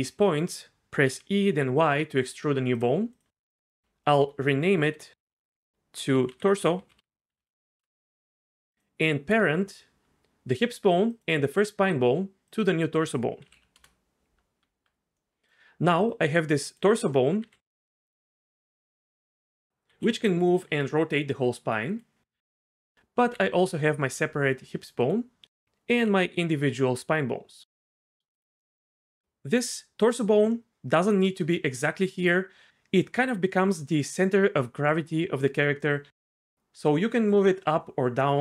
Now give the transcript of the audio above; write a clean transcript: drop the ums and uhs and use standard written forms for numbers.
these points, press E then Y to extrude a new bone. I'll rename it to torso. And parent the hips bone and the first spine bone to the new torso bone. Now I have this torso bone, which can move and rotate the whole spine. But I also have my separate hips bone and my individual spine bones. This torso bone doesn't need to be exactly here. It kind of becomes the center of gravity of the character, so you can move it up or down